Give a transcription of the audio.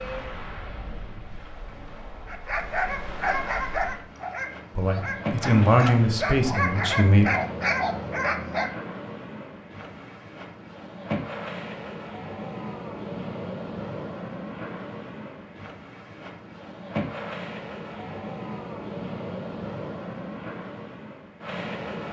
Like it's enlarging the space in which you may.